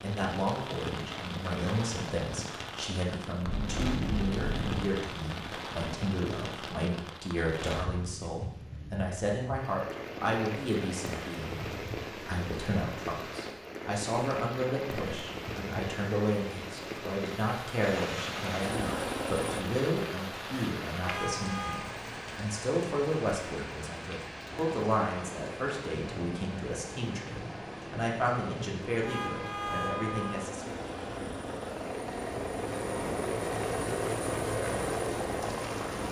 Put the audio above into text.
and that long cord between Naomi's and things, she had become too near and dear to me, my tender love, my dear darling soul. And I said in my heart, I will be a decent being. I will turn out troubles. I saw her under a lit bush, and I turned away in haste, for I did not care whether she cried out, but to live and hear and not listen to me. And still further westward was I driven, pulled the lines that first day till we came to a steam train, and I found the engine fairly good, and everything necessary.